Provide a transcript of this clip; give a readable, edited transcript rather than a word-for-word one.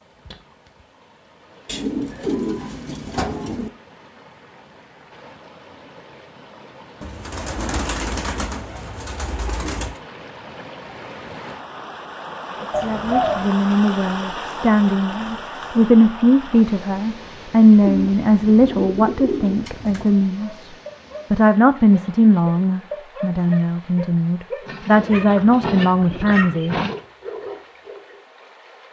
Loveliest woman in the world, standing within a few feet of her, and knowing as little what to think of the news. "But I have not been sitting long," Madame Nell continued. "That is, I have not been long with Pansy."